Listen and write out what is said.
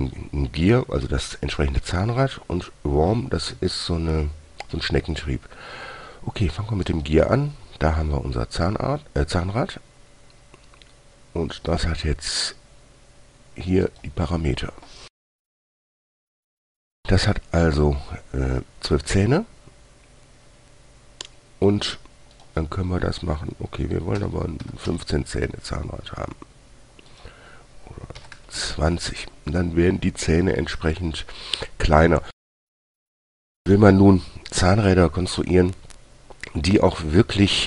ein Gear, also das entsprechende Zahnrad, und Worm, das ist so ein Schneckentrieb. Okay, fangen wir mit dem Gear an. Da haben wir unser Zahnrad. Und das hat jetzt hier die Parameter. Das hat also 12 Zähne. Und dann können wir das machen. Okay, wir wollen aber ein 15 Zähne Zahnrad haben. Oder 20. Und dann werden die Zähne entsprechend kleiner. Will man nun Zahnräder konstruieren, die auch wirklich